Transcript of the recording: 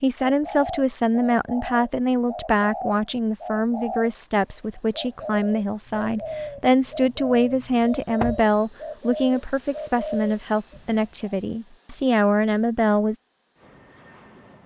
He set himself to ascend the mountain path, and they looked back, watching the firm, vigorous steps with which he climbed the hillside, then stood to wave his hand to Emma Bell, looking a perfect specimen of health and activity. The hour, and Emma Bell was